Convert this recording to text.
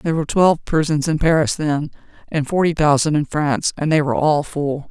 There were 12 prisons in Paris then, and 40,000 in France, and they were all full.